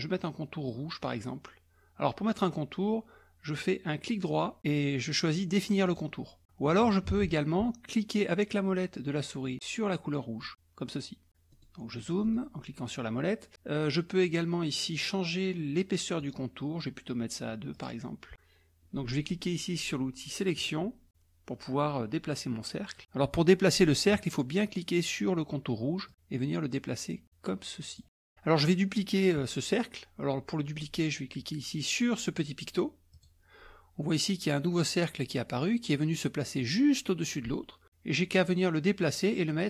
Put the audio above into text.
Je vais mettre un contour rouge par exemple. Alors pour mettre un contour, je fais un clic droit et je choisis définir le contour. Ou alors je peux également cliquer avec la molette de la souris sur la couleur rouge, comme ceci. Donc je zoome en cliquant sur la molette. Je peux également ici changer l'épaisseur du contour, je vais plutôt mettre ça à 2 par exemple. Donc je vais cliquer ici sur l'outil sélection pour pouvoir déplacer mon cercle. Alors pour déplacer le cercle, il faut bien cliquer sur le contour rouge et venir le déplacer comme ceci. Alors je vais dupliquer ce cercle. Alors pour le dupliquer, je vais cliquer ici sur ce petit picto. On voit ici qu'il y a un nouveau cercle qui est apparu, qui est venu se placer juste au-dessus de l'autre. Et j'ai qu'à venir le déplacer et le mettre